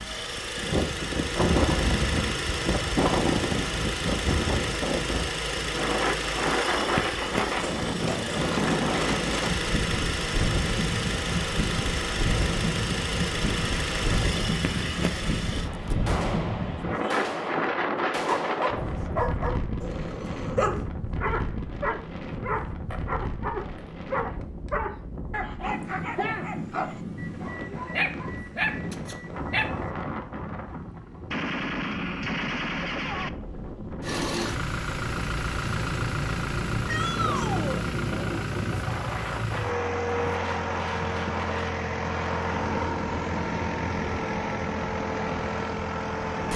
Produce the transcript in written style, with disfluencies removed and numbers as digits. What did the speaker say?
(no speech)